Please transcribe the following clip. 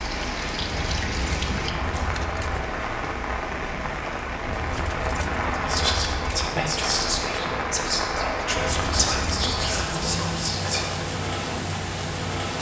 (no speech)